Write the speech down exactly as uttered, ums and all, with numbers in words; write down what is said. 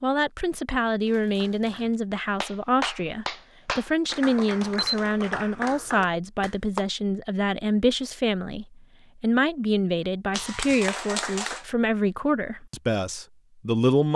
While that principality remained in the hands of the House of Austria, the French dominions were surrounded on all sides by the possessions of that ambitious family, and might be invaded by superior forces from every quarter. Bess, the little